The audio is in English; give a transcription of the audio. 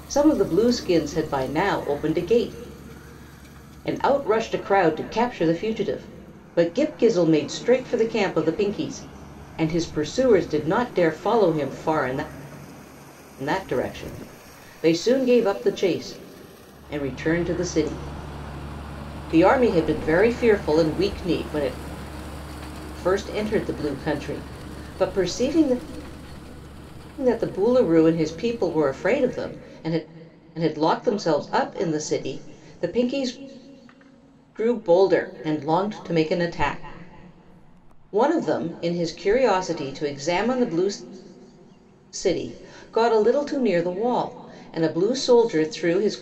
Some of the Blueskins had by now opened a gate, and out rushed a crowd to capture the fugitive. But Ghip Ghisizzle made straight for the camp of the Pinkies, and his pursuers did not dare follow him far in that direction. They soon gave up the chase and returned to the city. The army had been very fearful and weak-kneed when it first entered the Blue Country, but perceiving that the Boolooroo and his people were afraid of them and had locked themselves up in the city, the Pinkies grew bolder and longed to make an attack. One of them, in his curiosity to examine the Blue City, got a little too near the wall, and a Blue soldier threw his